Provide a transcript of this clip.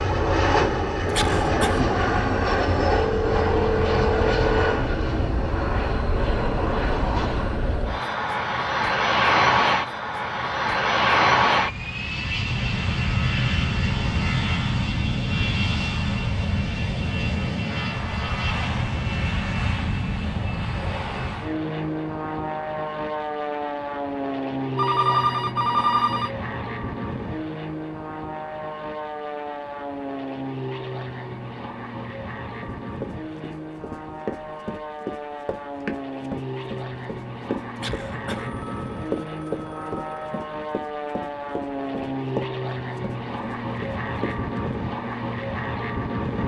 (no speech)